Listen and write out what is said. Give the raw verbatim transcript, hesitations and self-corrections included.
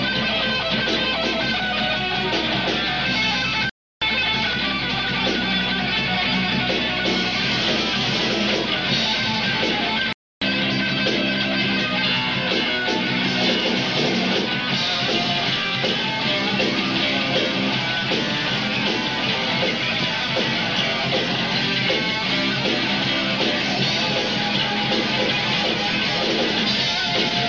(no speech)